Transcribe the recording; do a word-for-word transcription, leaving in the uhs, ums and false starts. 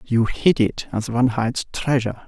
You hid it as one hides treasure.